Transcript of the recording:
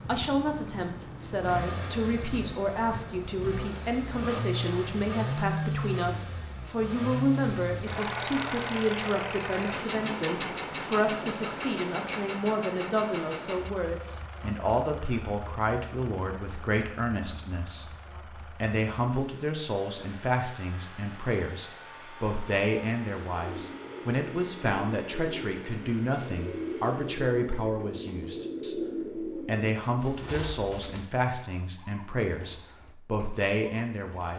I shall not attempt, said I, to repeat or ask you to repeat any conversation which may have passed between us, for you will remember it was too quickly interrupted by Miss Stevenson for us to succeed in uttering more than a dozen or so words. And all the people cried to the Lord with great earnestness, and they humbled their souls in fastings and prayers, both they and their wives. When it was found that treachery could do nothing, arbitrary power was used. And they humbled their souls in fastings and prayers, both they and their wives.